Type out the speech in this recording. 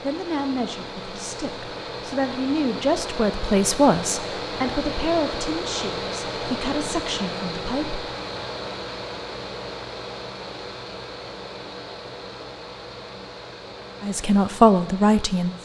Then the man measured with his stick, so that he knew just where the place was, and with a pair of tin shears he cut a section from the pipe. Eyes cannot follow the writing in